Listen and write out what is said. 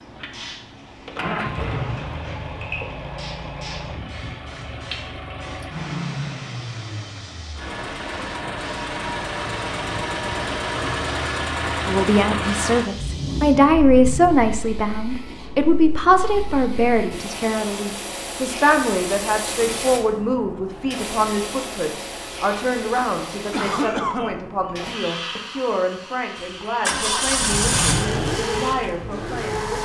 I will be out of service. My diary is so nicely bound. It would be positive barbarity to tear out a leaf. His family that had straightforward moved with feet upon his footprints are turned around so that they set the point upon the heel. The pure and frank and glad proclaim me with the desire proclaimed.